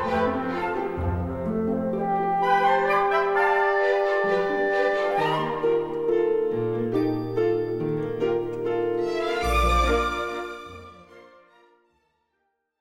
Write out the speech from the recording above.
(no speech)